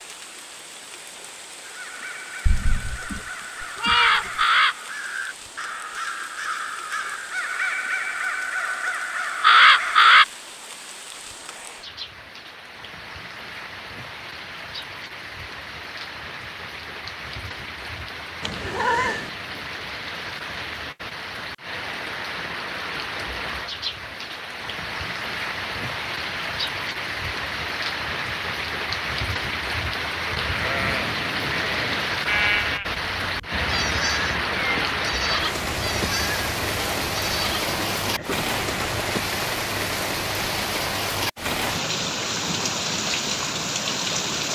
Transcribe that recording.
(no speech)